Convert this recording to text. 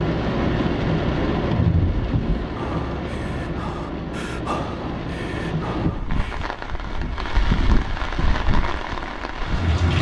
(no speech)